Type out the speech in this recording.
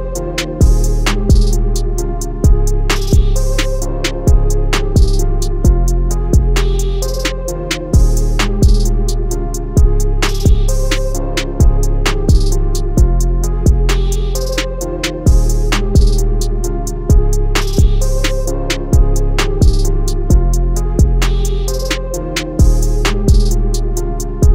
(no speech)